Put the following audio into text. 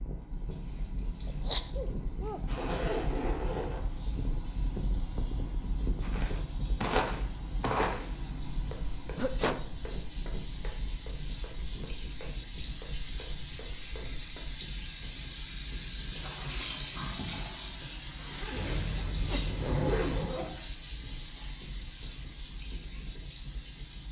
(no speech)